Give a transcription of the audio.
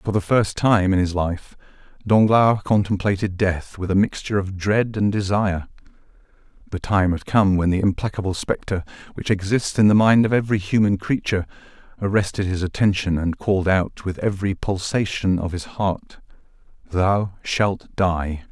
For the first time in his life, Danglars contemplated death with a mixture of dread and desire. The time had come when the implacable spectre, which exists in the mind of every human creature, arrested his attention and called out with every pulsation of his heart, "Thou shalt die."